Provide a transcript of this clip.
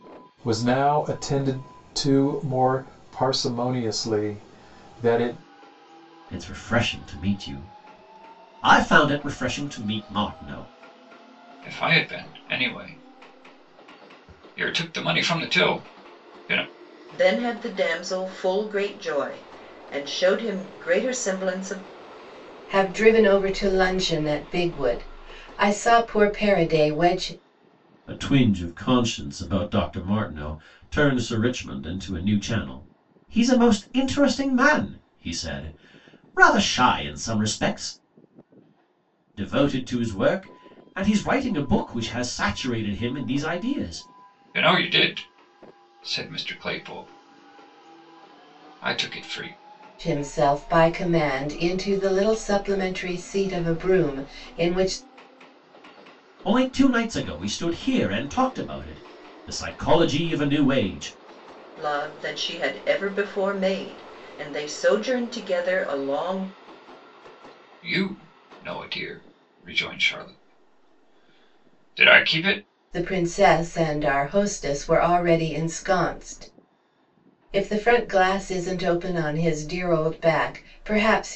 was now attended to more parsimoniously, that It's refreshing to meet you. I found it refreshing to meet Martineau. If I had been, anyway. Here, took the money from the till. Then had the damsel full great joy, and showed him greater semblance of... Have driven over to luncheon at Bigwood. I saw poor Paraday wedge... A twinge of conscience about Dr. Martineau turned Sir Richmond into a new channel. He's a most interesting man, he said. Rather shy in some respects. Devoted to his work, and he's writing a book which has saturated him in these ideas. You know you did, said Mr. Claypole. I took it free. Himself by command into the little supplementary seat of a brougham in which... Only 2 nights ago we stood here and talked about it. The psychology of a new age. Love than she had ever before made, and they sojourned together a long... You know it, dear, rejoined Charlotte. Did I keep it? The princess and our hostess were already ensconced. If the front glass isn't open on his dear old back, perhaps